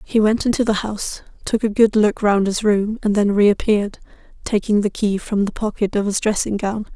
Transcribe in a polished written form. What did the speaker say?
He went into the house, took a good look round his room, and then reappeared, taking the key from the pocket of his dressing gown.